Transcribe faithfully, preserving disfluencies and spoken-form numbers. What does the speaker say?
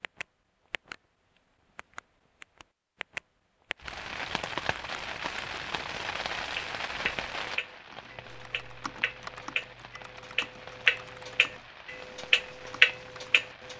(no speech)